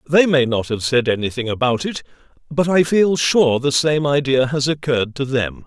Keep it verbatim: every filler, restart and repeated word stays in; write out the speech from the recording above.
They may not have said anything about it, but I feel sure the same idea has occurred to them.